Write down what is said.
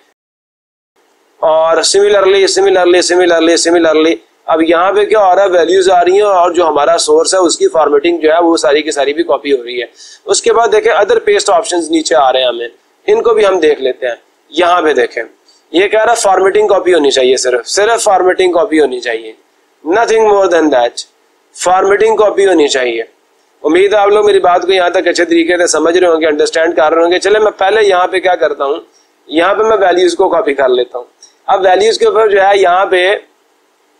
और सिमिलरली अब यहाँ पे क्या हो रहा है, वैल्यूज आ रही हैं और जो हमारा सोर्स है उसकी फॉर्मेटिंग जो है वो सारी की सारी भी कॉपी हो रही है। उसके बाद देखें अदर पेस्ट ऑप्शंस नीचे आ रहे हैं, हमें इनको भी हम देख लेते हैं। यहाँ पे देखें ये कह रहा है फॉर्मेटिंग कॉपी होनी चाहिए, सिर्फ फॉर्मेटिंग कॉपी होनी चाहिए, nothing more than that, formatting copy होनी चाहिए। उम्मीद है आप लोग मेरी बात को यहाँ तक अच्छे तरीके से समझ रहे होंगे, अंडरस्टैंड कर रहे होंगे। चले मैं पहले यहाँ पे क्या करता हूँ, यहाँ पे मैं वैल्यूज को कॉपी कर लेता हूँ। अब वैल्यूज के ऊपर जो है यहाँ पे